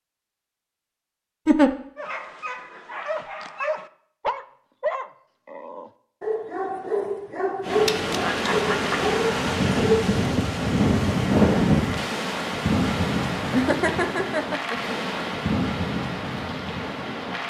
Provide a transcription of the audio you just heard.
(no speech)